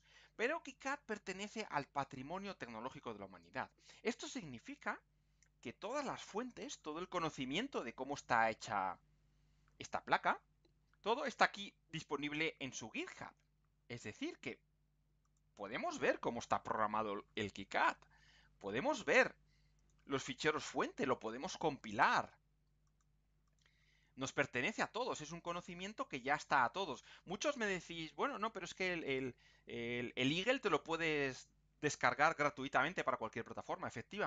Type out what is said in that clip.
pero KiCad pertenece al patrimonio tecnológico de la humanidad. Esto significa que todas las fuentes, todo el conocimiento de cómo está hecha esta placa, todo está aquí disponible en su GitHub. Es decir, que podemos ver cómo está programado el KiCad. Podemos ver los ficheros fuente, lo podemos compilar. Nos pertenece a todos, es un conocimiento que ya está a todos. Muchos me decís, bueno, no, pero es que el Eagle te lo puedes descargar gratuitamente para cualquier plataforma. Efectivamente.